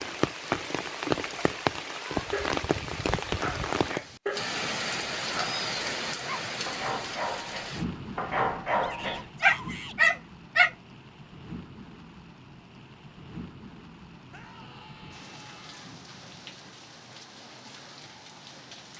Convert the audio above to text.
(no speech)